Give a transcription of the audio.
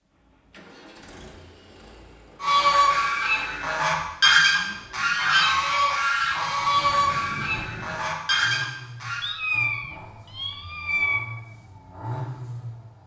(no speech)